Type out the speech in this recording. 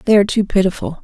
They are too pitiful.